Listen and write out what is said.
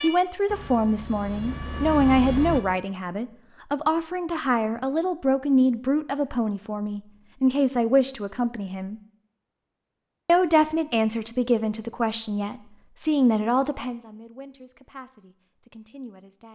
He went through the form this morning, knowing I had no riding habit, of offering to hire a little broken-kneed brute of a pony for me, in case I wished to accompany him. No definite answer to be given to the question yet, seeing that it all depends on Midwinter's capacity to continue at his desk.